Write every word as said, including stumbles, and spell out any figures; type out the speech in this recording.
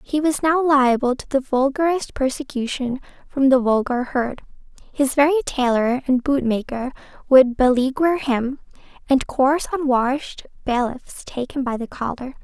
He was now liable to the vulgarest persecution from the vulgar herd. His very tailor and bootmaker would beleaguer him, and coarse unwashed bailiffs take him by the collar.